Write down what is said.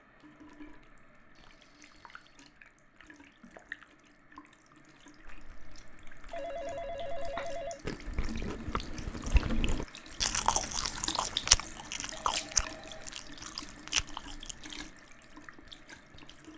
(no speech)